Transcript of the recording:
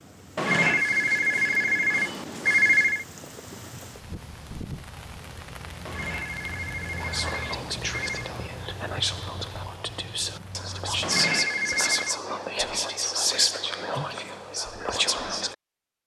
(no speech)